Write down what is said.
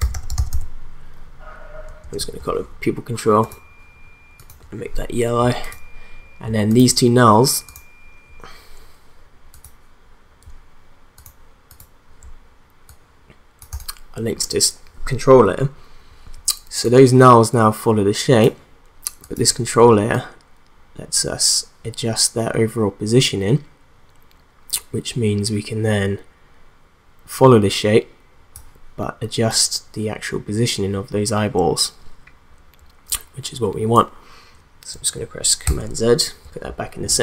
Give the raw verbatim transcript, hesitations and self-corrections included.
I'm just going to call it pupil control and make that yellow. And then these two nulls, are linked to this control layer. So those nulls now follow the shape, but this control layer lets us adjust their overall positioning, which means we can then follow the shape but adjust the actual positioning of those eyeballs, which is what we want. So I'm just going to press Command Z, put that back in the center.